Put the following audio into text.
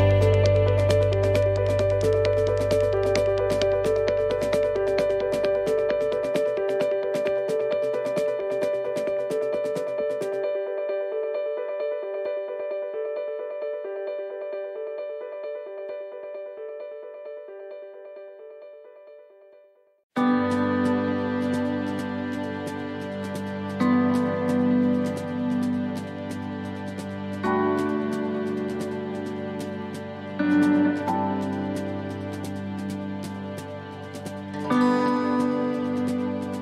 (no speech)